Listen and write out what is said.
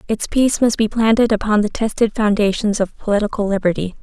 Its peace must be planted upon the tested foundations of political liberty.